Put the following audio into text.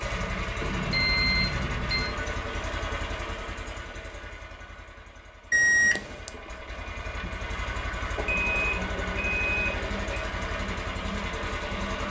(no speech)